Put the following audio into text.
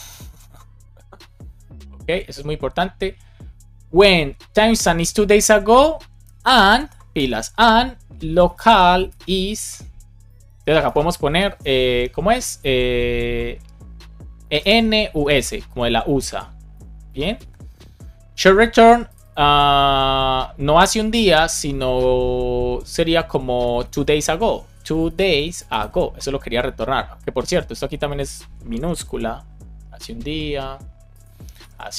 Okay, eso es muy importante. When timestamp is 2 days ago and pilas and local is. Entonces acá podemos poner ¿cómo es? ENUS, como de la USA. Bien. Short return no hace un día, sino sería como 2 days ago. 2 days ago. Eso lo quería retornar. Que por cierto, esto aquí también es minúscula. Hace un día.